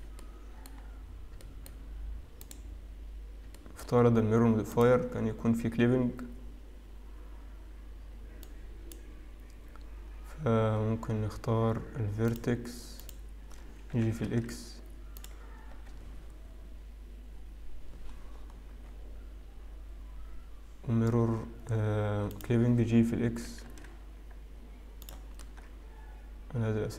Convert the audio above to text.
افترض الميرور موديفاير كان يكون في كليبنج، فممكن نختار الفيرتكس، نيجي في الاكس وميرور كليبنج، جي في الاكس على هذا الاساس.